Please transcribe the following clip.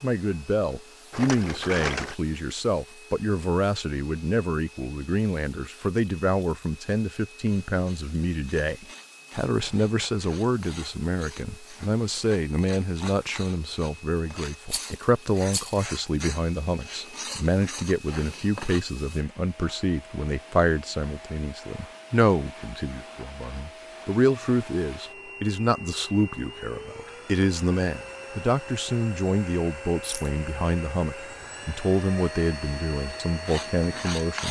My good Belle, you mean to say to please yourself, but your voracity would never equal the Greenlanders, for they devour from 10 to 15 pounds of meat a day. Hatteras never says a word to this American, and I must say the man has not shown himself very grateful. I crept along cautiously behind the hummocks, and managed to get within a few paces of him unperceived when they fired simultaneously. "No," continued Glenbarn, "the real truth is, it is not the sloop you care about. It is the man." The doctor soon joined the old boatswain behind the hummock, and told him what they had been doing. Some volcanic commotion